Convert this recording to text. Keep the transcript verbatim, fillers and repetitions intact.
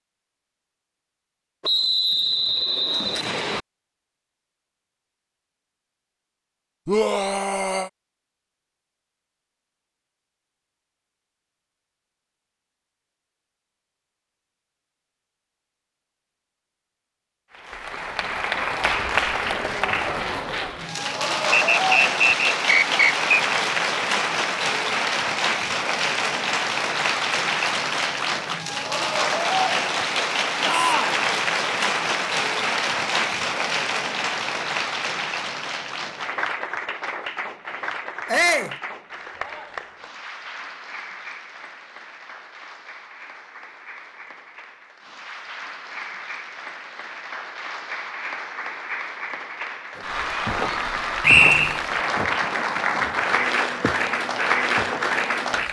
Ah! Hey!